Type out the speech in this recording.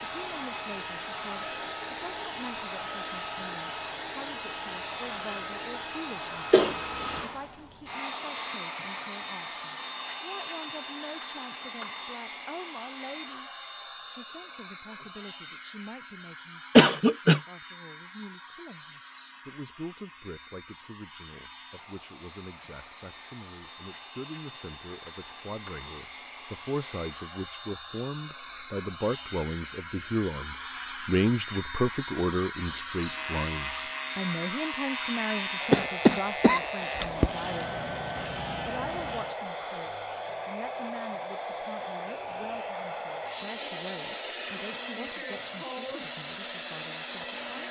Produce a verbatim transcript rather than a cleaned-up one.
A few moments later, she said, "It was not meant as acceptance to me. How ridiculous, or vulgar, or foolish I feel, if I can keep myself safe until after. White ones have no chance against black. Oh, my lady!" Her sense of the possibility that she might be making a fool of herself after all was nearly killing her. It was built of brick like its original, of which it was an exact facsimile, and it stood in the center of a quadrangle, the four sides of which were formed by the bark dwellings of the Hurons, ranged with perfect order in straight lines. "I know he intends to marry her to some of his rascally Frenchmen and Irishmen, but I will watch them close, and let the man that would supplant me look well to himself, where she goes, and don't see what objection she could have made if her father was satisfied."